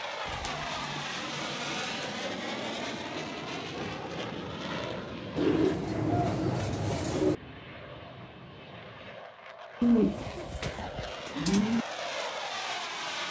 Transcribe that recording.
(no speech)